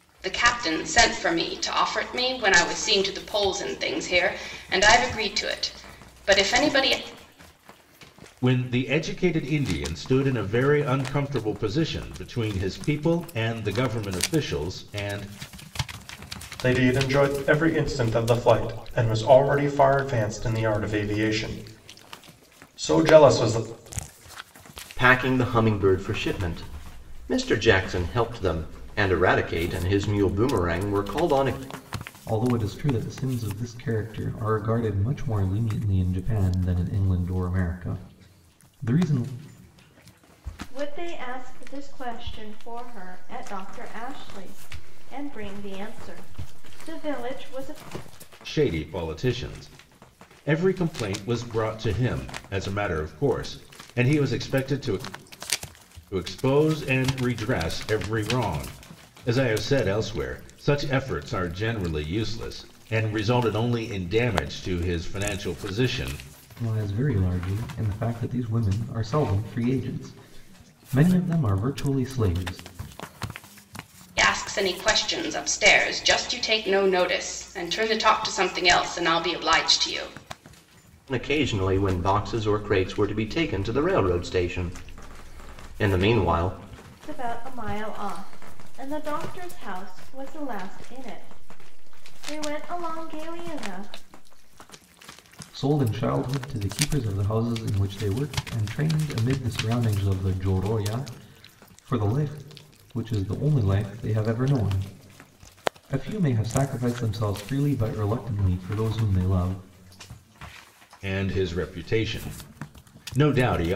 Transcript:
The captain sent for me to offer it me when I was seeing to the poles and things here, and I've agreed to it. But if anybody... When the educated Indian stood in a very uncomfortable position between his people and the government officials, and... Lady had enjoyed every instant of the flight, and was already far advanced in the art of aviation. So jealous was the... Packing the Hummingbird for shipment. Mr. Jackson helped them, and Eradicate and his mule Boomerang were called on... Although it is true that the sins of this character are regarded much more leniently in Japan than in England or America. The reason... Would they ask this question for her at Dr. Ashley's and bring the answer? The village was a... Shady politicians. Every complaint was brought to him, as a matter of course, and he was expected to expose and redress every wrong. As I have said elsewhere, such efforts are generally useless, and resulted only in damage to his financial position. Lies very largely in the fact that these women are seldom free agents. Many of them are virtually slaves. He asks any questions upstairs, just you take no notice, and turn the talk to something else, and I'll be obliged to you. Occasionally when boxes or crates were to be taken to the railroad station. In the meanwhile... About a mile off, and the doctor's house was the last in it. They went along gaily enough. Sold in childhood to the keepers of the houses in which they worked, and trained amid the surroundings of the Joroya for the life which is the only life they have ever known. A few may have sacrificed themselves freely but reluctantly for those whom they love. And his reputation. No doubt he